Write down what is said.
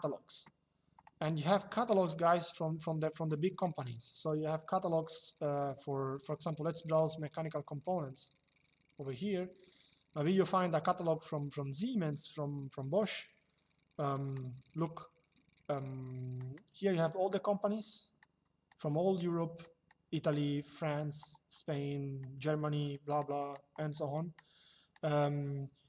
catalogs. And you have catalogs, guys, from the big companies. So you have catalogs for example, let's browse mechanical components over here. Maybe you find a catalog from Siemens, from Bosch. Look, here you have all the companies from all Europe, Italy, France, Spain, Germany, blah blah, and so on.